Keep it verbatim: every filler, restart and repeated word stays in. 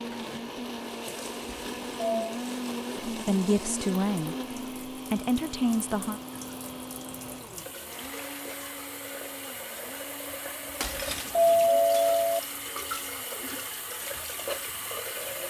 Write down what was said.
and gifts to Wang, and entertains the heart.